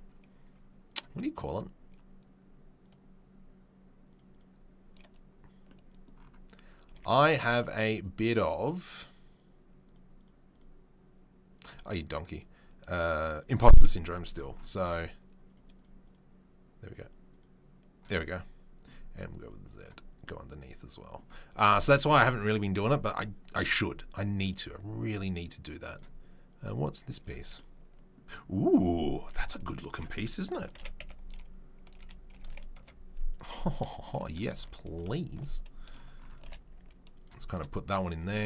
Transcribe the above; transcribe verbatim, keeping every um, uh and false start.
What do you call it? I have a bit of... Oh, you donkey. Uh, imposter syndrome still. So, there we go. There we go. And we'll go with Z. Go underneath as well. Uh, so that's why I haven't really been doing it, but I, I should. I need to. I really need to do that. Uh, what's this piece? Ooh, that's a good looking piece, isn't it? Oh, yes, please. Let's kind of put that one in there.